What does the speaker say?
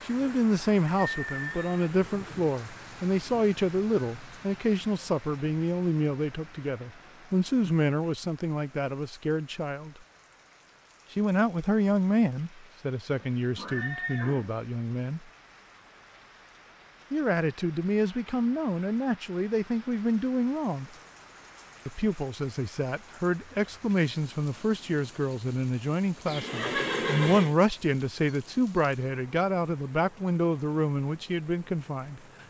She lived in the same house with him, but on a different floor, and they saw each other little, an occasional supper being the only meal they took together, when Sue's manner was something like that of a scared child. "She went out with her young man," said a second-year student who knew about young men. "Your attitude to me has become known, and naturally they think we've been doing wrong." The pupils, as they sat, heard exclamations from the first-year's girls in an adjoining classroom, and one rushed in to say that Sue Bridehead had got out of the back window of the room in which she had been confined,